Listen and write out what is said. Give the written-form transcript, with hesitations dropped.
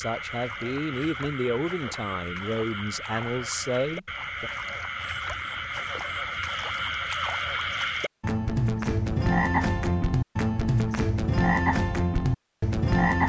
Such have been even in the olden time, Rome's annals say.